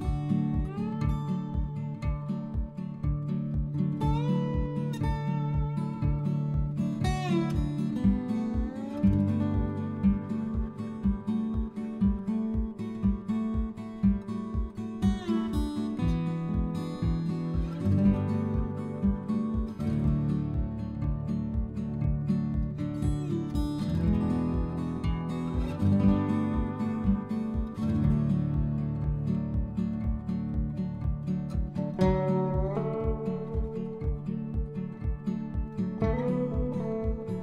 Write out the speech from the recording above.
(no speech)